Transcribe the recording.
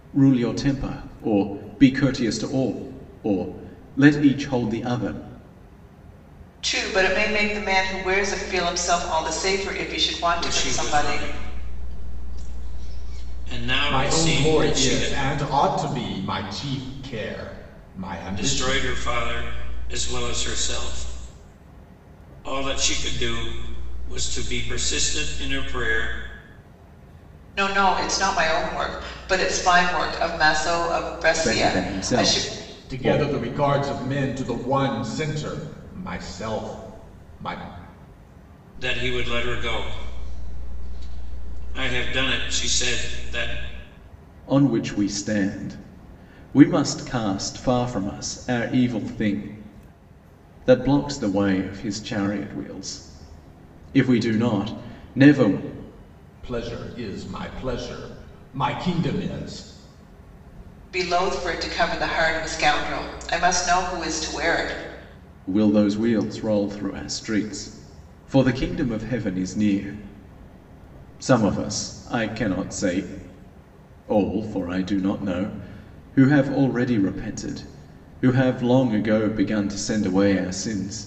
rule your temper, or be courteous to all, or let each hold the other. True, but it may make the man who wears it feel himself all the safer if he should want to hurt somebody. And now my own glory is, and ought to be, my chief care. My ambition destroyed her father as well as herself. All that she could do was to be persistent in her prayer. No, it's not my own work, but it's fine work of Maso of Brescia. To gather the regards of men to the one center, myself, that he would let her go. I have done it, she said, that on which we stand. We must cast far from us our evil thing that blocks the way of his chariot wheels. If we do not, never. Pleasure is my pleasure. My kingdom is. Be loath for it to cover the heart of a scoundrel. I must know who is to wear it. Will those wheels roll through our streets? For the kingdom of heaven is near. Some of us, I cannot say all, for I do not know, who have already repented, who have long ago begun to send away our sins,